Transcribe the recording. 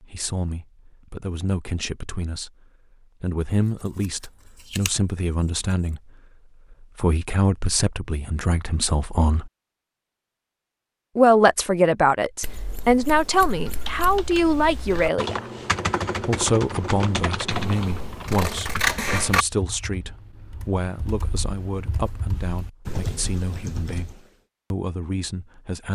He saw me, but there was no kinship between us, and with him, at least, no sympathy of understanding, for he cowered perceptibly and dragged himself on. Well, let's forget about it. And now tell me, how do you like Euralia? Also a bomb burst near me, once, in some still street, where, look as I would, up and down, I could see no human being. No other reason has